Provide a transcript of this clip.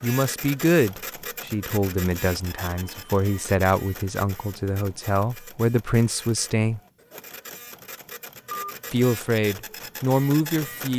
You must be good, she told him a dozen times before he set out with his uncle to the hotel where the prince was staying. Feel afraid, nor move your feet.